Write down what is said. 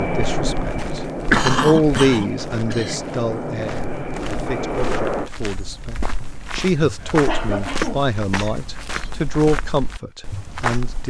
disrespect. In all these and this dull air, fit object for despair. She hath taught me by her might to draw comfort and